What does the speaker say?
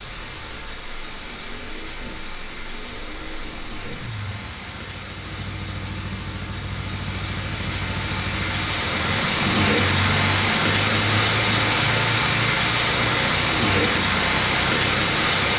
(no speech)